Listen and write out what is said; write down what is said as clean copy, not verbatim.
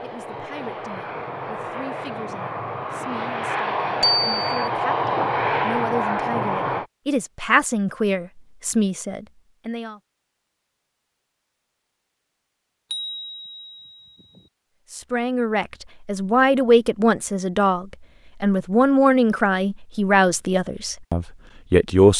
It was the pirate dinner, with 3 figures in it, Smee and Stocky, and the third a captive, no other than Tiger. It is passing queer, Smee said, and they all sprang erect, as wide awake at once as a dog, and with one warning cry, he roused the others. Yet your